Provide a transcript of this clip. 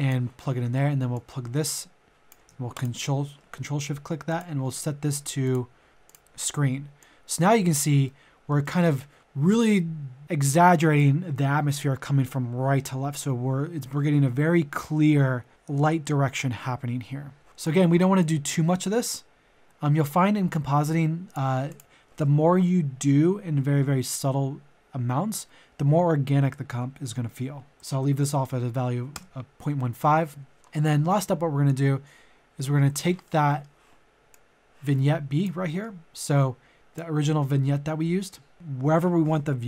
and plug it in there, and then we'll plug this. We'll control shift click that, and we'll set this to screen. So now you can see we're kind of really exaggerating the atmosphere coming from right to left. So we're getting a very clear light direction happening here. So again, we don't want to do too much of this. You'll find in compositing, the more you do in very, very subtle amounts, the more organic the comp is going to feel. So I'll leave this off at a value of 0.15. And then last up, what we're going to do is we're going to take that vignette B right here. So the original vignette that we used, wherever we want the view